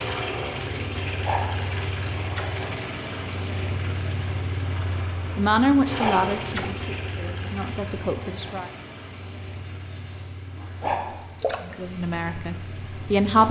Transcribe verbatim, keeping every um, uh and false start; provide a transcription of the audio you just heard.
The manner in which the latter change takes place is not difficult to describe. In America, the inhabitants